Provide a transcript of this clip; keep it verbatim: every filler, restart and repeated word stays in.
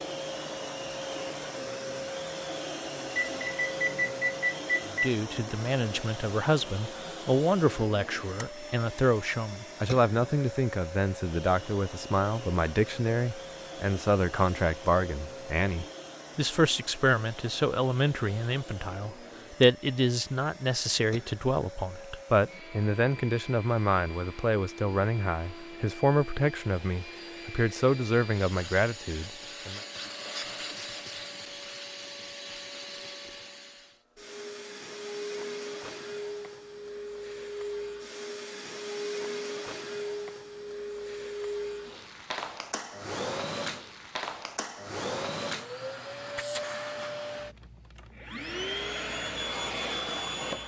Due to the management of her husband, a wonderful lecturer and a thorough showman. I shall have nothing to think of then, said the doctor with a smile, but my dictionary and this other contract bargain, Annie. This first experiment is so elementary and infantile that it is not necessary to dwell upon it. But, in the then condition of my mind, where the play was still running high, his former protection of me appeared so deserving of my gratitude.